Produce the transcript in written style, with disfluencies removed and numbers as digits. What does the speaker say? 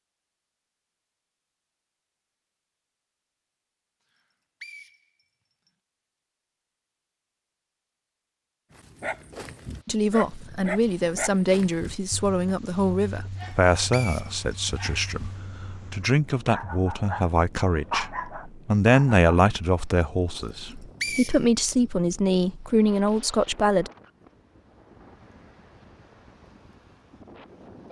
To leave off, and really there was some danger of his swallowing up the whole river. Fair sir, said Sir Tristram, to drink of that water have I courage. And then they alighted off their horses. He put me to sleep on his knee, crooning an old Scotch ballad.